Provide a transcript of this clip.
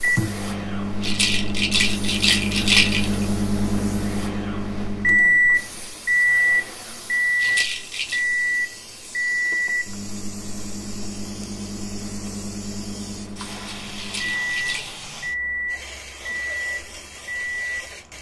(no speech)